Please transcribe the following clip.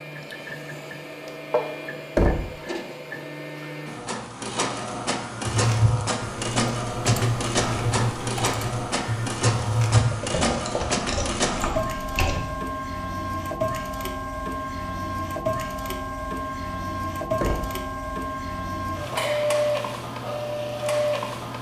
(no speech)